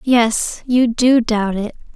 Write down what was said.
Yes, you do doubt it.